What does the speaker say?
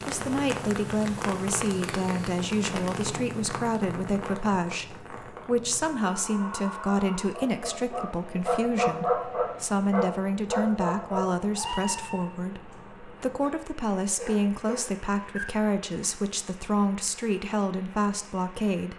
It was the night Lady Glencore received, and, as usual, the street was crowded with equipages, which somehow seemed to have got into inextricable confusion, some endeavoring to turn back while others pressed forward. The court of the palace being closely packed with carriages which the thronged street held in fast blockade,